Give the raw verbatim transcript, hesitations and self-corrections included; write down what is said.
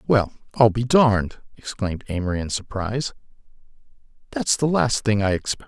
"Well, I'll be darned!" exclaimed Amory in surprise. "That's the last thing I expect."